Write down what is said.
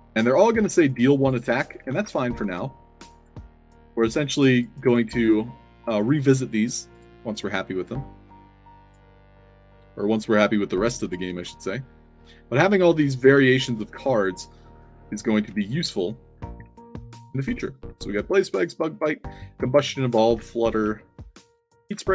And they're all going to say deal 1 attack, and that's fine for now. We're essentially going to revisit these once we're happy with them. Or once we're happy with the rest of the game, I should say. But having all these variations of cards is going to be useful in the future. So we got Blaze Spikes, Bug Bite, Combustion Evolve, Flutter,